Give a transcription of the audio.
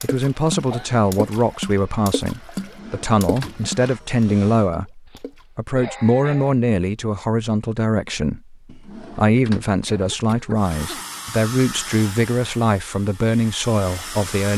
It was impossible to tell what rocks we were passing. The tunnel, instead of tending lower, approached more and more nearly to a horizontal direction. I even fancied a slight rise. Their roots drew vigorous life from the burning soil of the early